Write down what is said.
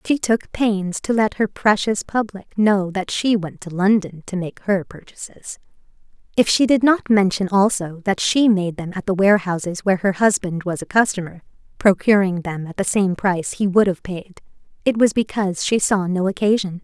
She took pains to let her precious public know that she went to London to make her purchases. If she did not mention also that she made them at the warehouses where her husband was a customer, procuring them at the same price he would have paid, it was because she saw no occasion.